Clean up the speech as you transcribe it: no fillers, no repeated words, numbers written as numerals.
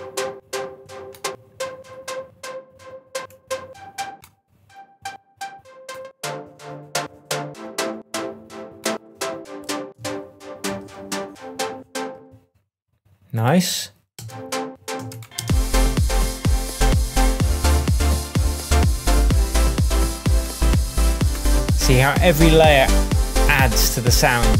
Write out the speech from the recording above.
Nice. See how every layer adds to the sound.